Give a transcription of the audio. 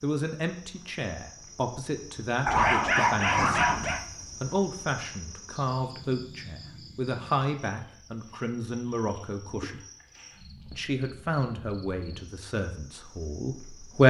There was an empty chair opposite to that on which the banker sat, an old-fashioned carved oak chair with a high back and crimson Morocco cushion. She had found her way to the servants' hall, where